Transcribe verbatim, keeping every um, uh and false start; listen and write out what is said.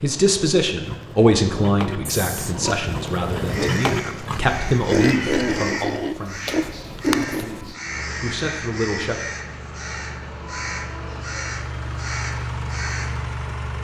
His disposition, always inclined to exact concessions rather than to meet them, kept him aloof from all friendships. Who sent for the little shepherd?